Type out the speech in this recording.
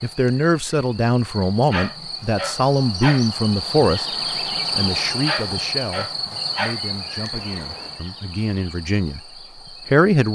If their nerves settle down for a moment, that solemn boom from the forest and the shriek of the shell made them jump again in Virginia. Harry had